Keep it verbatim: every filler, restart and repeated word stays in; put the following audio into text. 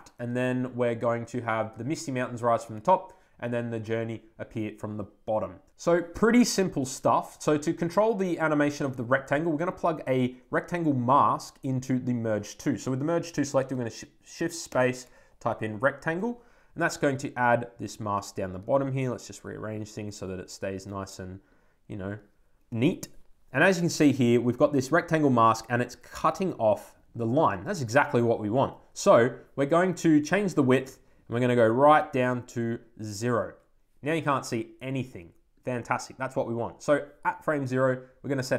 And then we're going to have the Misty Mountains rise from the top, and then the journey appear from the bottom. So pretty simple stuff. So to control the animation of the rectangle, we're gonna plug a rectangle mask into the Merge two. So with the Merge two selected, we're gonna sh shift space, type in rectangle, and that's going to add this mask down the bottom here. Let's just rearrange things so that it stays nice and, you know, neat. And as you can see here, we've got this rectangle mask and it's cutting off the line. That's exactly what we want. So we're going to change the width and we're gonna go right down to zero. Now you can't see anything. Fantastic, that's what we want. So at frame zero, we're gonna set